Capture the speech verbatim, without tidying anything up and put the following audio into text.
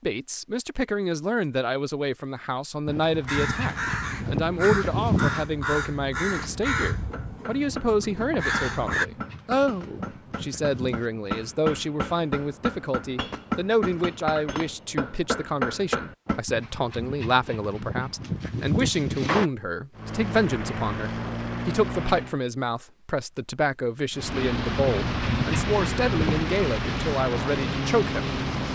Bates, Mister Pickering has learned that I was away from the house on the night of the attack, and I'm ordered off for having broken my agreement to stay here. How do you suppose he heard of it so promptly?" "Oh," she said lingeringly, as though she were finding with difficulty the note in which I wished to pitch the conversation, I said tauntingly, laughing a little perhaps, and wishing to wound her, to take vengeance upon her. He took the pipe from his mouth, pressed the tobacco viciously into the bowl, and swore steadily in Gaelic until I was ready to choke him.